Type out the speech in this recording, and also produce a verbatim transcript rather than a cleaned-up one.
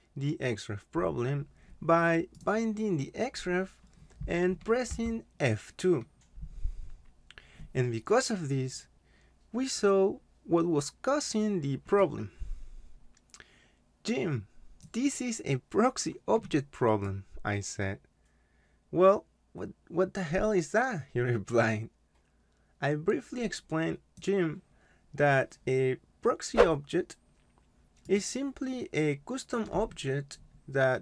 the Xref problem by binding the Xref and pressing F two. And because of this, we saw what was causing the problem. Jim, this is a proxy object problem, I said. Well, what, what the hell is that? He replied. I briefly explained, Jim, that a proxy object is simply a custom object that